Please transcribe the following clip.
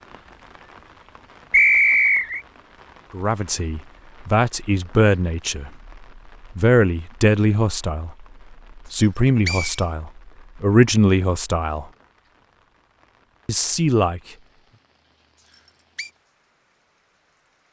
Gravity, that is bird nature. Verily, deadly hostile, supremely hostile, originally hostile. Is sea-like,